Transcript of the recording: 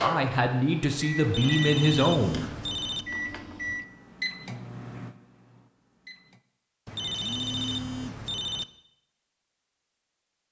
I had need to see the beam in his own.